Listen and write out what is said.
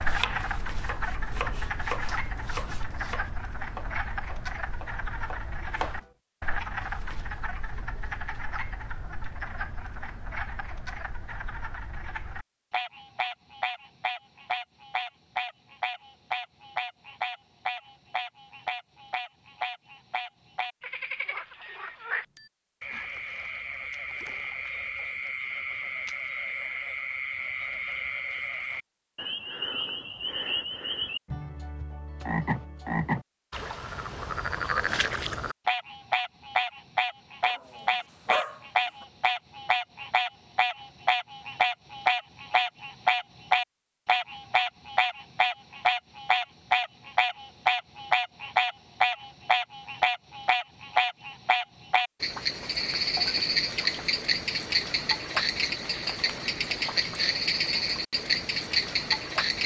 (no speech)